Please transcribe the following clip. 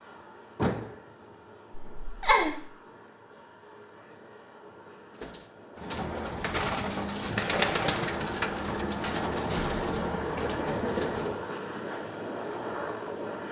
(no speech)